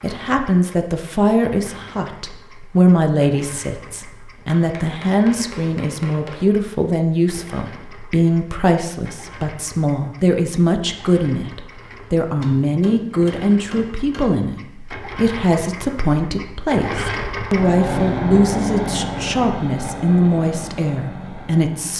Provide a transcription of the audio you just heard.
It happens that the fire is hot where my lady sits, and that the hand screen is more beautiful than useful, being priceless but small. There is much good in it. There are many good and true people in it. It has its appointed place. The rifle loses its sharpness in the moist air, and its